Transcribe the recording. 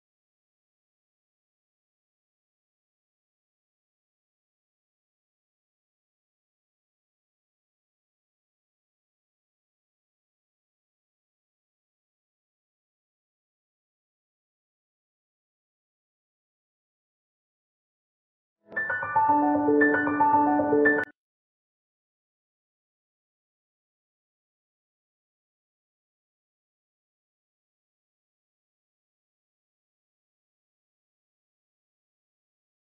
(no speech)